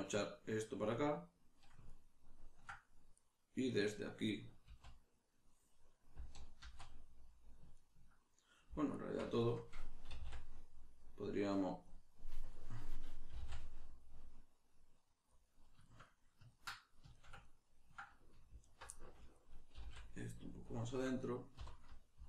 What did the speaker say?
echar esto para acá y desde aquí, bueno, en realidad todo podríamos esto un poco más adentro